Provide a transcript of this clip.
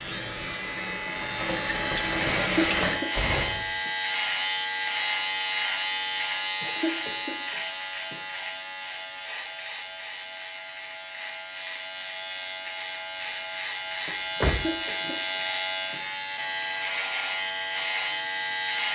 (no speech)